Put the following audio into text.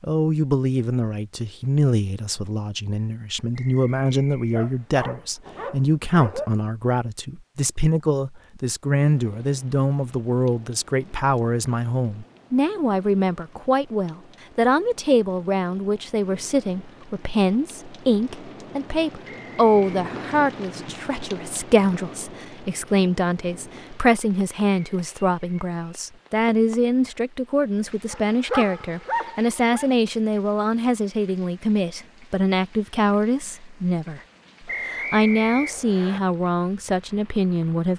Oh, you believe in the right to humiliate us with lodging and nourishment, and you imagine that we are your debtors, and you count on our gratitude. This pinnacle, this grandeur, this dome of the world, this great power is my home. Now I remember quite well that on the table round which they were sitting were pens, ink, and paper. Oh, the heartless, treacherous scoundrels! Exclaimed Dantes, pressing his hand to his throbbing brows. That is in strict accordance with the Spanish character. An assassination they will unhesitatingly commit, but an act of cowardice, never. I now see how wrong such an opinion would have